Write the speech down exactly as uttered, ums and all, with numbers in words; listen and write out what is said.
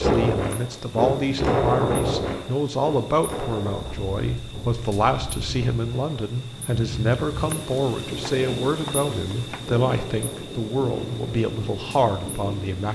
Leslie, in the midst of all these inquiries, knows all about poor Mountjoy, was the last to see him in London, and has never come forward to say a word about him, then I think the world will be a little hard upon the Immaculate